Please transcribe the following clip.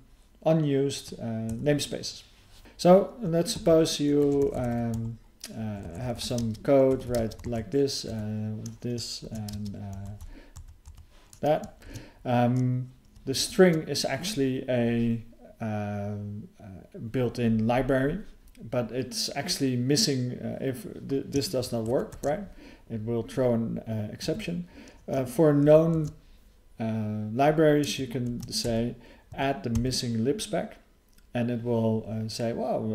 unused namespaces. So let's suppose you have some code right like this, this and that. The string is actually a built-in library, but it's actually missing if this does not work, right? It will throw an exception. For known libraries, you can say add the missing libspec, and it will say, well,